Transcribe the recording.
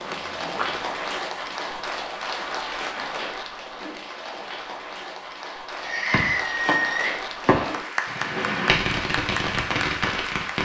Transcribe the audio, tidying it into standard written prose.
(no speech)